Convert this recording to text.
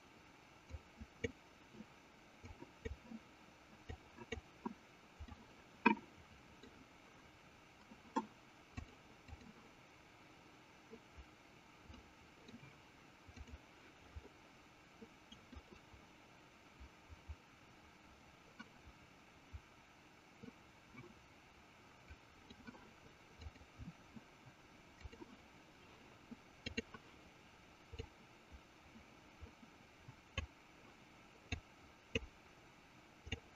(no speech)